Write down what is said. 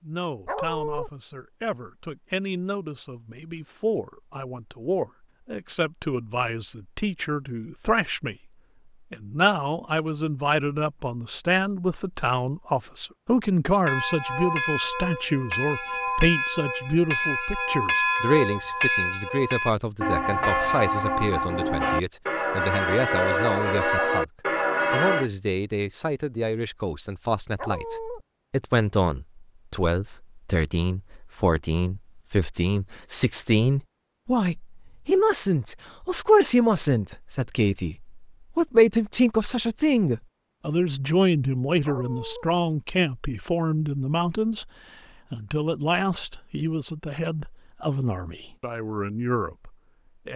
No town officer ever took any notice of me before I went to war, except to advise the teacher to thrash me, and now I was invited up on the stand with the town officer. Who can carve such beautiful statues or paint such beautiful pictures? The railings, fittings, the greater part of the deck and top sizes appeared on the 20th, and the Henrietta was now only a flat hulk. And on this day they sighted the Irish coast and Fastnet Light. It went on. 12, 13, 14, 15, 16. "Why, he mustn't! Of course he mustn't!" said Katy. "What made him think of such a thing?" Others joined him later in the strong camp he formed in the mountains, until at last he was at the head of an army. I were in Europe,